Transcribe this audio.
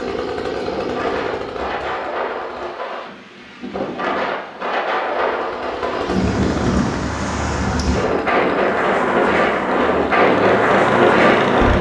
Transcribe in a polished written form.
(no speech)